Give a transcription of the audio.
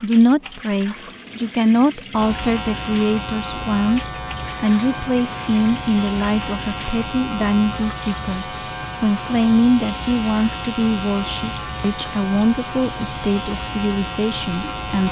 Do not pray. You cannot alter the Creator's plans and replace Him in the light of a petty vanity seeker when claiming that He wants to be worshipped. Reach a wonderful state of civilization and